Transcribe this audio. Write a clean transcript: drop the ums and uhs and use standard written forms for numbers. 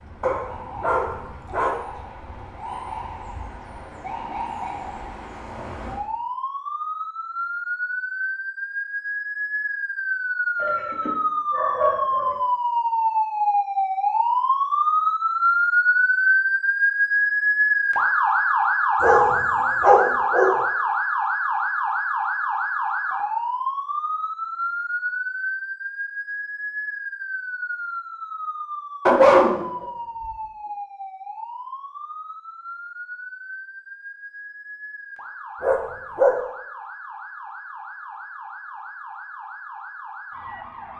(no speech)